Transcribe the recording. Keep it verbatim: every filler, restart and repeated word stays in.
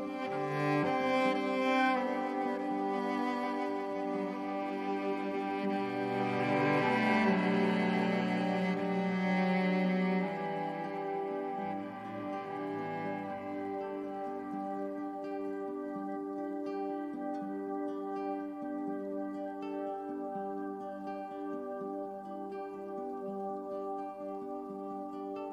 (no speech)